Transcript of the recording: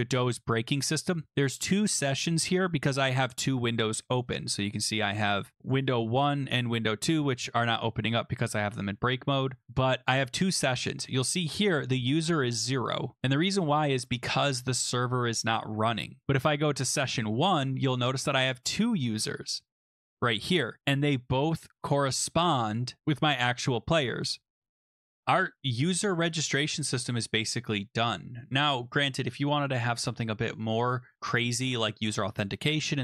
Godot's braking system. There's 2 sessions here because I have 2 windows open. So you can see I have window 1 and window 2, which are not opening up because I have them in brake mode, but I have 2 sessions. You'll see here the user is 0. And the reason why is because the server is not running. But if I go to session 1, you'll notice that I have 2 users right here, and they both correspond with my actual players. Our user registration system is basically done. Now, granted, if you wanted to have something a bit more crazy like user authentication